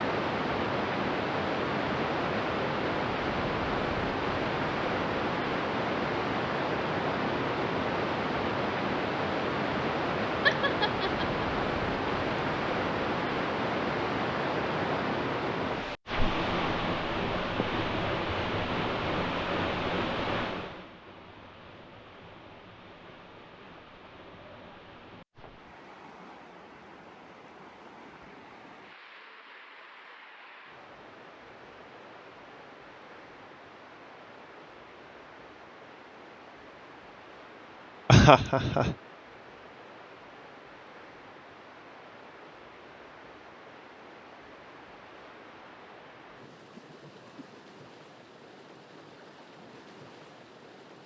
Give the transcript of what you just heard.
(no speech)